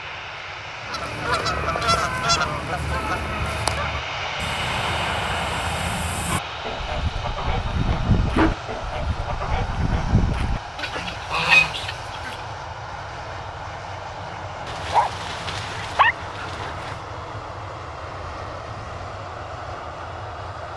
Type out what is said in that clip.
(no speech)